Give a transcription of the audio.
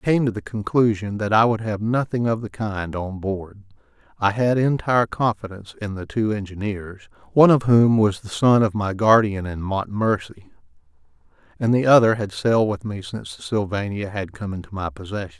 came to the conclusion that I would have nothing of the kind on board. I had entire confidence in the 2 engineers, one of whom was the son of my guardian in Montmorency, and the other had sailed with me since the Sylvania had come into my possession.